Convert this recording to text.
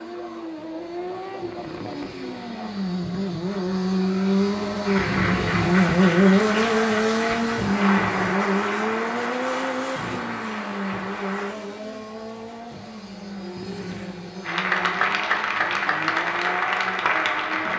(no speech)